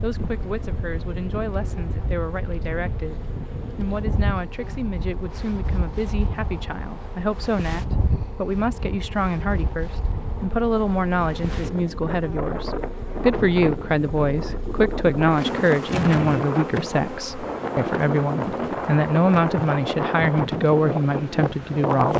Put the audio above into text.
Those quick wits of hers would enjoy lessons if they were rightly directed, and what is now a tricksy midget would soon become a busy, happy child. I hope so, Nat. But we must get you strong and hearty first, and put a little more knowledge into this musical head of yours." "Good for you," cried the boys, quick to acknowledge courage even in one of the weaker sex, for everyone, and that no amount of money should hire him to go where he might be tempted to do wrong.